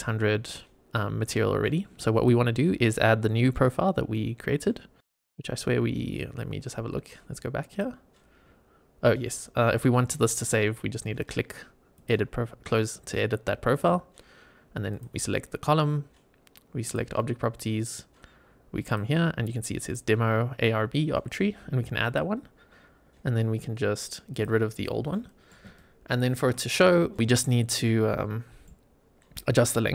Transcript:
600 material already. So what we want to do is add the new profile that we created, which I swear let me just have a look. Let's go back here. Oh yes, if we wanted this to save, we just need to click edit close to edit that profile. And then we select the column, we select object properties, we come here and you can see it says demo ARB arbitrary, and we can add that one. And then we can just get rid of the old one. And then for it to show, we just need to adjust the length.